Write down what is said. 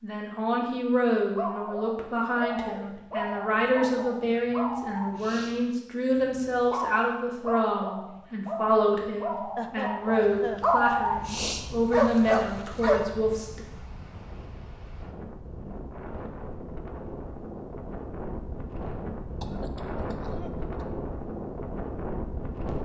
Then on he rode, nor looked behind him, and the riders of the barons and the Wormings drew themselves out of the throng and followed him, and rode clattering over the meadow towards Wulfstan.